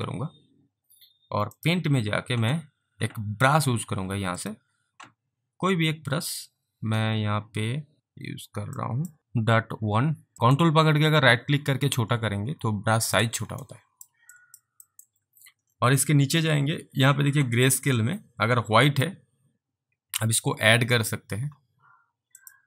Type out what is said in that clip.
करूँगा और पेंट में जाके मैं एक ब्रश यूज़ करूँगा। यहाँ से कोई भी एक ब्रश मैं यहाँ पे यूज़ कर रहा हूँ .1। कंट्रोल पकड़ के अगर राइट क्लिक करके छोटा करेंगे तो ब्रश साइज छोटा होता है। और इसके नीचे जाएंगे, यहाँ पे देखिए ग्रे स्केल में अगर वाइट है, अब इसको ऐड कर सकते हैं।